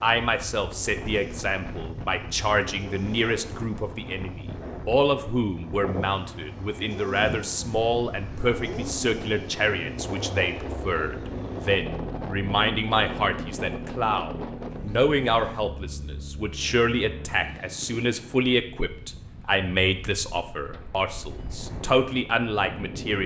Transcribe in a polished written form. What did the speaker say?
I myself set the example by charging the nearest group of the enemy, all of whom were mounted within the rather small and perfectly circular chariots which they preferred. Then, reminding my hearties that Cloud, knowing our helplessness, would surely attack as soon as fully equipped, I made this offer: parcels, totally unlike material